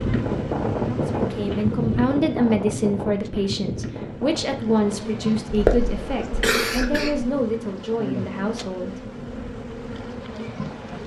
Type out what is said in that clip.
The doctor came and compounded a medicine for the patient, which at once produced a good effect, and there was no little joy in the household.